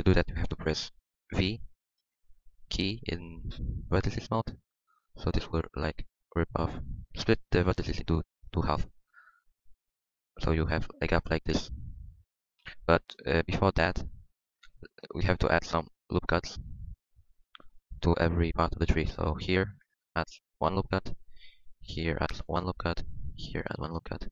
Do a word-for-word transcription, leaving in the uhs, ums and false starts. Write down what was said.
To do that, you have to press V key in vertices mode. So this will like rip off, split the vertices into two halves. So you have a gap like this. But uh, before that, we have to add some loop cuts to every part of the tree. So here add one loop cut, here add one loop cut, here add one loop cut,